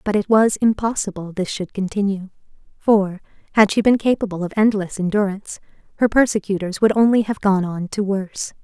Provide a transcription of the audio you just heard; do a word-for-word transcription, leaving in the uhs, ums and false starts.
but it was impossible this should continue. For, had she been capable of endless endurance, her persecutors would only have gone on to worse.